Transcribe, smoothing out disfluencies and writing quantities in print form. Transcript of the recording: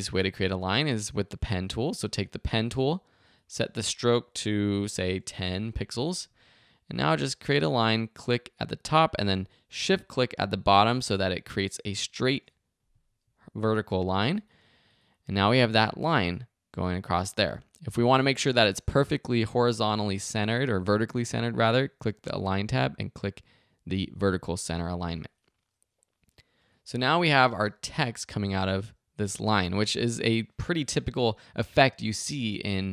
easiest way to create a line is with the pen tool. So take the pen tool, set the stroke to say 10 pixels. And now just create a line, click at the top and then shift click at the bottom so that it creates a straight vertical line. And now we have that line going across there. If we want to make sure that it's perfectly horizontally centered or vertically centered rather, click the Align tab and click the vertical center alignment. So now we have our text coming out of this line, which is a pretty typical effect you see in